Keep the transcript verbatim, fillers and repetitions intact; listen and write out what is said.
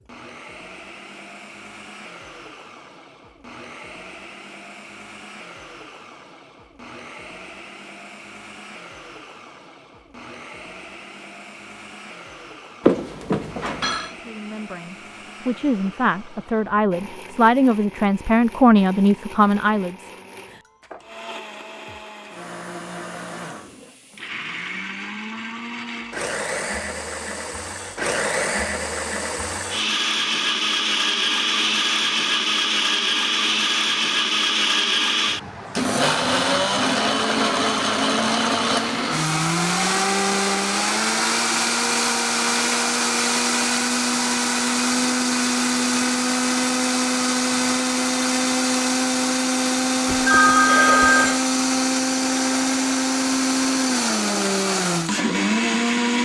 Membrane, which is, in fact, a third eyelid, sliding over the transparent cornea beneath the common eyelids.